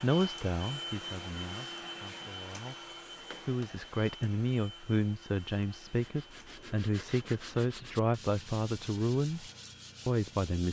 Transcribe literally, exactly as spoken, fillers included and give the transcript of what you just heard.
Knowest thou, he suddenly asked, after a while, who is this great enemy of whom Sir James speaketh, and who seeketh so to drive thy father to ruin? Poised by them